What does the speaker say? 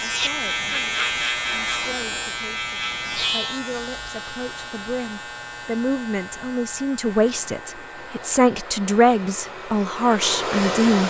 I saw it too, and strove to taste it. My eager lips approached the brim. The movement only seemed to waste it. It sank to dregs, all harsh and dim.